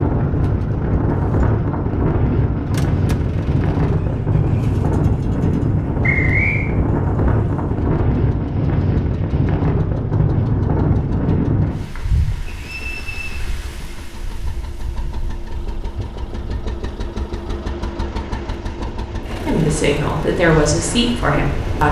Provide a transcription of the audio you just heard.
The signal that there was a seat for him.